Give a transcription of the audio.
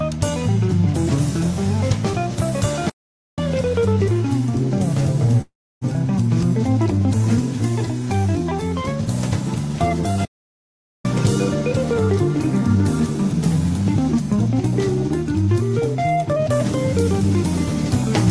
(no speech)